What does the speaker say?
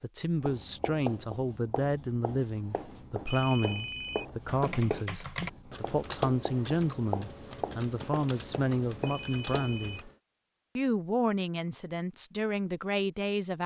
The timbers strain to hold the dead and the living, the ploughmen, the carpenters, the fox-hunting gentlemen, and the farmers smelling of mutton brandy. Few warning incidents during the grey days of